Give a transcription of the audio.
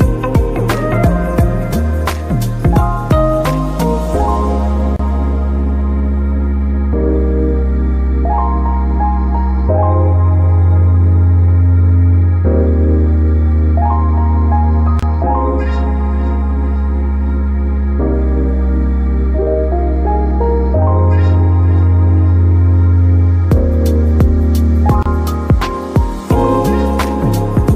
(no speech)